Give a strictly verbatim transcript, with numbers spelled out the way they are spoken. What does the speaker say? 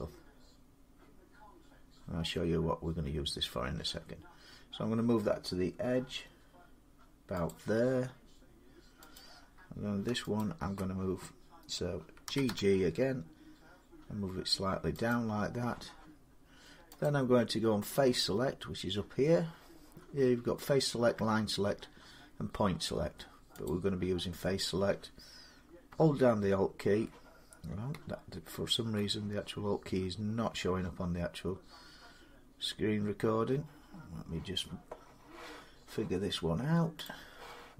And I'll show you what we're going to use this for in a second. So I'm going to move that to the edge, about there. And then this one I'm going to move, so G G again, and move it slightly down like that. Then I'm going to go on face select, which is up here. Here you've got face select, line select and point select, but we're going to be using face select. Hold down the Alt key. Well, that, for some reason the actual Alt key is not showing up on the actual screen recording. Let me just figure this one out.